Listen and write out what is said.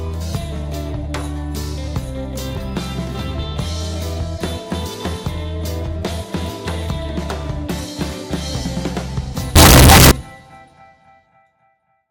(no speech)